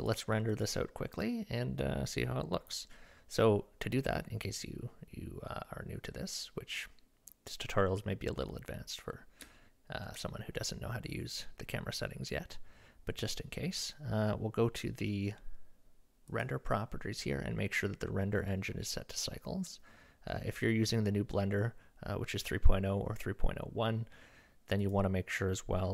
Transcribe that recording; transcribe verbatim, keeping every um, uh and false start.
But let's render this out quickly and uh, see how it looks. So to do that, in case you, you uh, are new to this, which this tutorials may be a little advanced for uh, someone who doesn't know how to use the camera settings yet, but just in case, uh, we'll go to the render properties here and make sure that the render engine is set to cycles. Uh, if you're using the new Blender, uh, which is three point oh or three point oh one, then you want to make sure as well